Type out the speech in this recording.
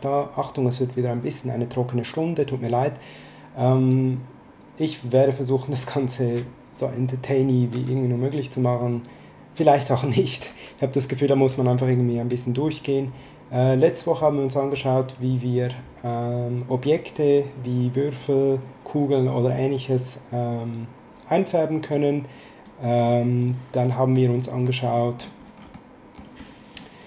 Da, Achtung, es wird wieder ein bisschen eine trockene Stunde, tut mir leid. Ich werde versuchen, das Ganze so entertaining wie irgendwie nur möglich zu machen. Vielleicht auch nicht. Ich habe das Gefühl, da muss man einfach irgendwie ein bisschen durchgehen. Letzte Woche haben wir uns angeschaut, wie wir Objekte wie Würfel, Kugeln oder ähnliches einfärben können. Dann haben wir uns angeschaut,